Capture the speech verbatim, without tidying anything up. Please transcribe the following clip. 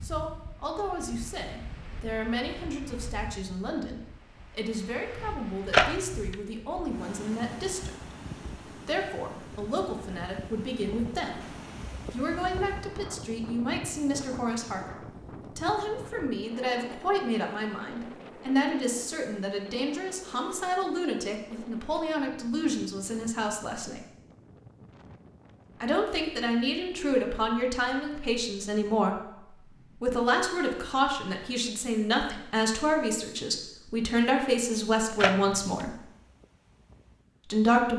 So, although as you say, there are many hundreds of statues in London, it is very probable that these three were the only ones in that district. Therefore, a local fanatic would begin with them. If you are going back to Pitt Street, you might see Mister Horace Harker. Tell him from me that I have quite made up my mind, and that it is certain that a dangerous, homicidal lunatic with Napoleonic delusions was in his house last night. I don't think that I need intrude upon your time and patience any more. With a last word of caution that he should say nothing as to our researches, we turned our faces westward once more. And Doctor